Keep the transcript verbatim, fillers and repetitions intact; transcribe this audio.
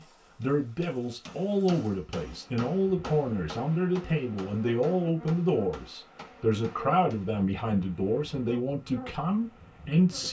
There are devils all over the place, in all the corners, under the table, and they all open the doors. There's a crowd of them behind the doors, and they want to come and see